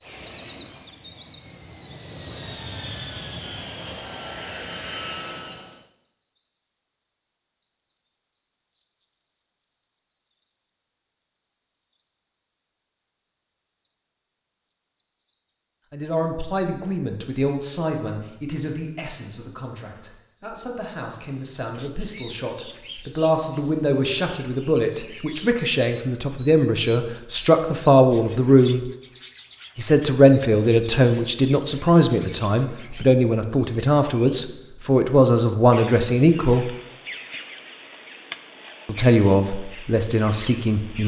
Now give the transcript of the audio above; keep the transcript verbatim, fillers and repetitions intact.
And in our implied agreement with the old sideman, it is of the essence of the contract. Outside the house came the sound of a pistol shot. The glass of the window was shattered with a bullet, which, ricocheting from the top of the embrasure, struck the far wall of the room. He said to Renfield in a tone which did not surprise me at the time, but only when I thought of it afterwards, for it was as of one addressing an equal, "I'll tell you of, lest in our seeking you